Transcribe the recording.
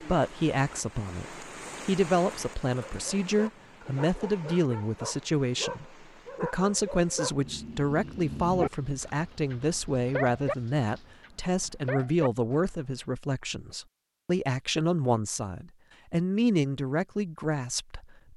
but he acts upon it. He develops a plan of procedure, a method of dealing with the situation. The consequences which directly follow from his acting this way rather than that test and reveal the worth of his reflections. Action on one side, and meaning directly grasped